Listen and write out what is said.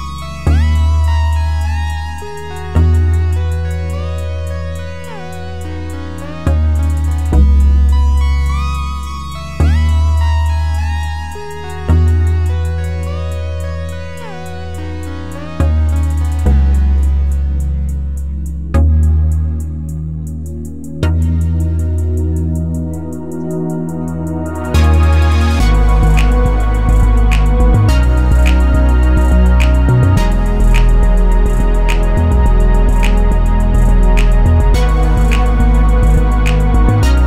(no speech)